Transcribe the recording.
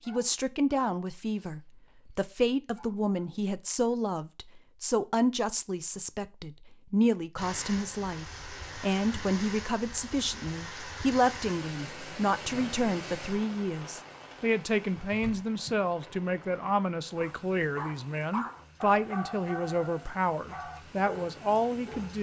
He was stricken down with fever. The fate of the woman he had so loved, so unjustly suspected, nearly cost him his life; and, when he recovered sufficiently, he left England, not to return for 3 years. They had taken pains themselves to make that ominously clear, these men. Fight until he was overpowered. That was all he could do.